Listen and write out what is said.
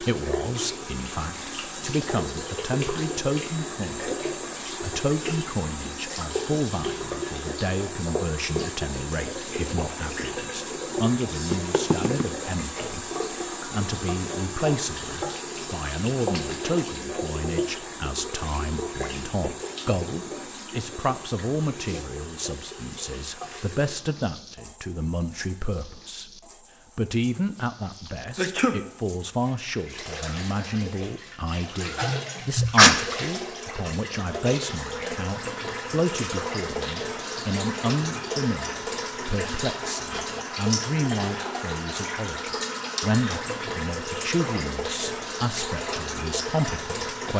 It was, in fact, to become a temporary token coinage of full value for the day of conversion at any rate, if not afterwards, under the new standard of M.P., and to be replaceable by an ordinary token coinage as time went on. Gold is perhaps of all material substances the best adapted to the monetary purpose, but even at that best it falls far short of an imaginable ideal. This article, upon which I base my account, floated before me in an unfamiliar, perplexing, and dreamlike phraseology, when the multitudinous aspect of this complicated question